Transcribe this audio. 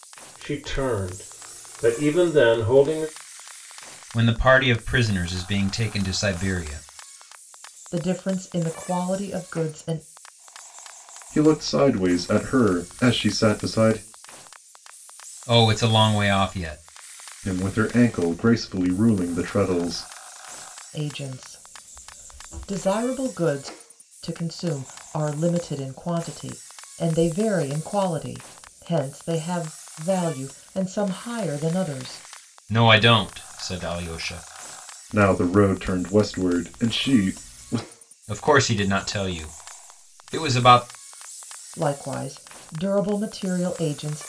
She turned, but even then, holding her... When the party of prisoners is being taken to Siberia. The difference in the quality of goods and... He looked sideways at her as she sat beside... Oh, it's a long way off yet. And with her ankle gracefully ruling the treadles. Agents. Desirable goods to consume are limited in quantity, and they vary in quality. Hence, they have value, and some higher than others. No, I don't, said Alyosha. Now the road turned westward, and she... Of course he did not tell you. It was about... Likewise, durable material agents